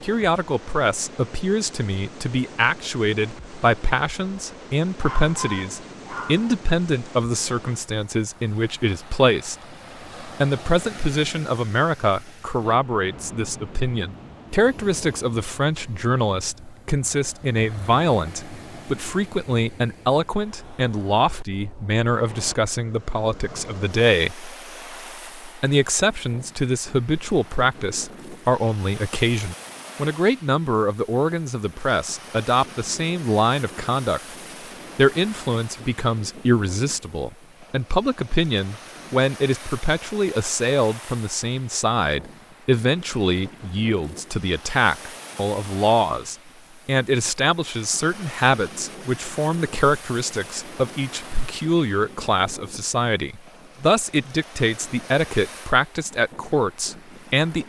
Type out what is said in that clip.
Periodical press appears to me to be actuated by passions and propensities independent of the circumstances in which it is placed, and the present position of America corroborates this opinion. Characteristics of the French journalist consist in a violent, but frequently an eloquent and lofty manner of discussing the politics of the day, and the exceptions to this habitual practice are only occasional. When a great number of the organs of the press adopt the same line of conduct, their influence becomes irresistible, and public opinion, when it is perpetually assailed from the same side, eventually yields to the attack of laws, and it establishes certain habits which form the characteristics of each peculiar class of society. Thus it dictates the etiquette practiced at courts and the